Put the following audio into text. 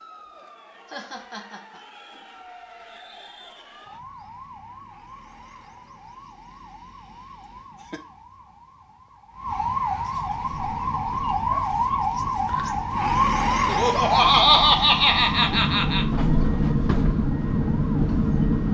(no speech)